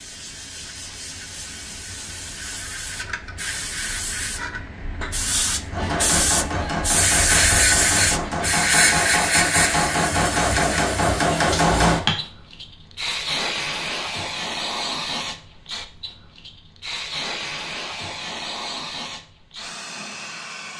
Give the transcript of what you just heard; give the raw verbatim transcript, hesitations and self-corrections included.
(no speech)